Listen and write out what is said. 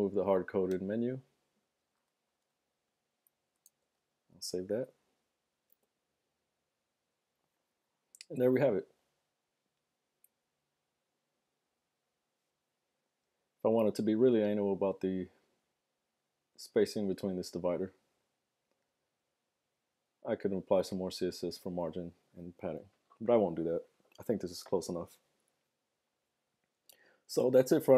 Move the hard-coded menu. I'll save that. And there we have it. If I wanted to be really anal about the spacing between this divider, I could apply some more CSS for margin and padding, but I won't do that. I think this is close enough. So that's it for